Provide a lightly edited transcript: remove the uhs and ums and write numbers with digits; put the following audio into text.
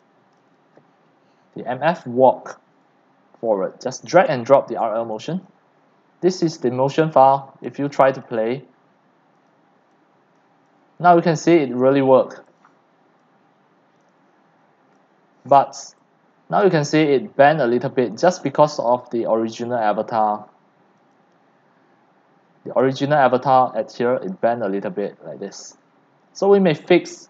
the MF walk forward. Just drag and drop the RL motion. This is the motion file if you try to play. Now you can see it really works. But now you can see it bent a little bit just because of the original avatar. The original avatar at here, it bent a little bit like this. So we may fix